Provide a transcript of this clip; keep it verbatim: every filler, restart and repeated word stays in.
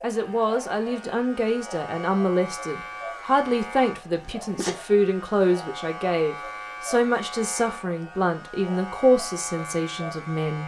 As it was, I lived ungazed at and unmolested, hardly thanked for the pittance of food and clothes which I gave. So much does suffering blunt even the coarsest sensations of men.